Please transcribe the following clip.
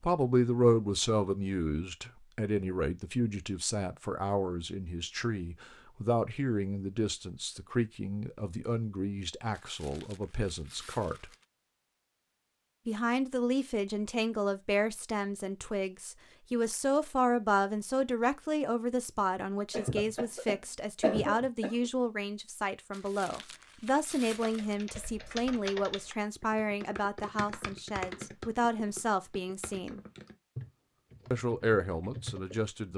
Probably the road was seldom used. At any rate, the fugitive sat for hours in his tree, without hearing in the distance the creaking of the ungreased axle of a peasant's cart. Behind the leafage and tangle of bare stems and twigs, he was so far above and so directly over the spot on which his gaze was fixed as to be out of the usual range of sight from below, thus enabling him to see plainly what was transpiring about the house and sheds, without himself being seen. Special air helmets and adjusted the